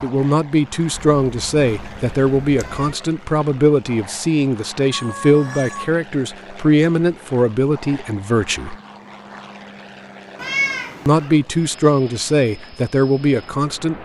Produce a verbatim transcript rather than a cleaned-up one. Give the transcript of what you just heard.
It will not be too strong to say that there will be a constant probability of seeing the station filled by characters preeminent for ability and virtue. Not be too strong to say that there will be a constant